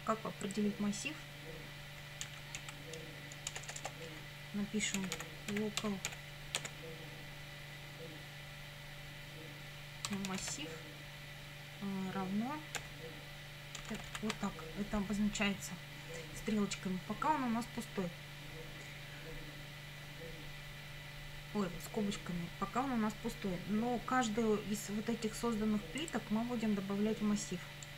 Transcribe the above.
Как определить массив? Напишем local массив равно, вот так это обозначается стрелочками, пока он у нас пустой. Ой, скобочками, пока он у нас пустой. Но каждую из вот этих созданных плиток мы будем добавлять в массив.